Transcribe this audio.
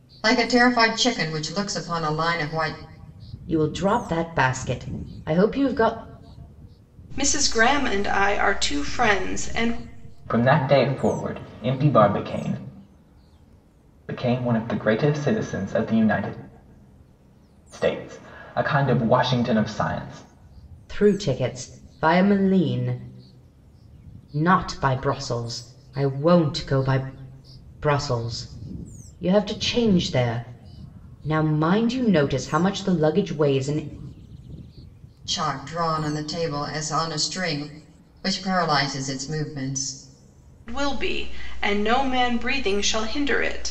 Like a terrified chicken which looks upon a line of white... You will drop that basket. I hope you have got... Mrs. Graham and I are two friends, and... From that day forward, Impey Barbicane became one of the greatest citizens of the United States, a kind of Washington of science. Through tickets, via Malines. Not by Brussels. I won't go by Brussels. You have to change there. Now mind you notice how much the luggage weighs in... Chalk drawn on the table as on a string, which paralyzes its movements. Will be, and no man breathing shall hinder it.